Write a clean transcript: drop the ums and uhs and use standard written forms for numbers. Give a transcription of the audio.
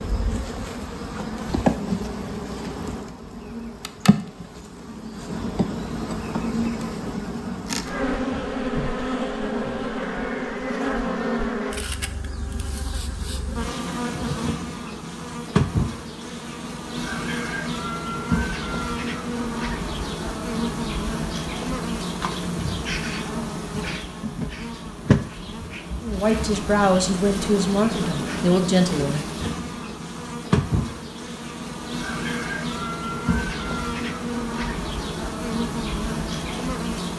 Wiped his brow as he went to his martyrdom. The old gentleman.